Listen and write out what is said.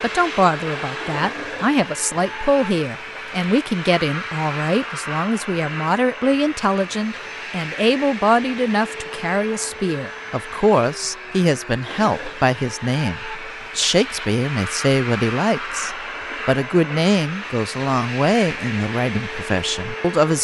But don't bother about that. I have a slight pull here, and we can get in all right as long as we are moderately intelligent and able-bodied enough to carry a spear. Of course, he has been helped by his name. Shakespeare may say what he likes, but a good name goes a long way in the writing profession. Of his